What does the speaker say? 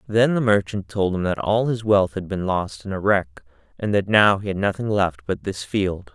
Then the merchant told him that all his wealth had been lost in a wreck, and that now he had nothing left but this field.